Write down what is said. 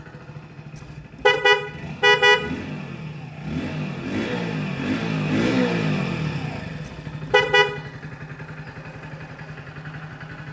(no speech)